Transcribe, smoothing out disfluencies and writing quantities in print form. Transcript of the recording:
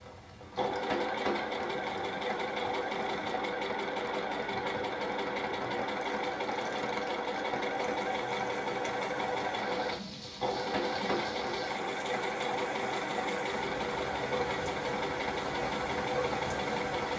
(no speech)